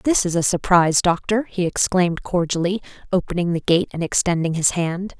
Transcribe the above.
"This is a surprise, Doctor," he exclaimed cordially, opening the gate and extending his hand.